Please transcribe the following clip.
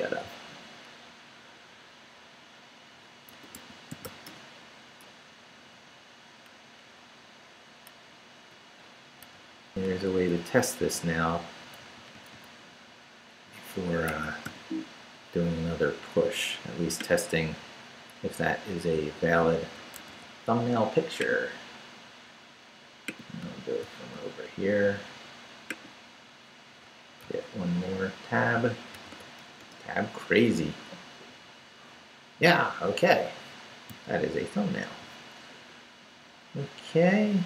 that. There's a way to test this now before doing another push, at least testing if that is a valid thumbnail picture. I'll go from over here, get one more tab crazy. Yeah, okay, that is a thumbnail. Okay.